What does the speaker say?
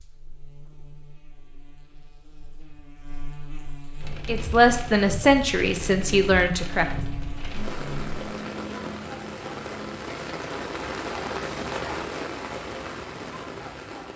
It's less than a century since he learned to craft.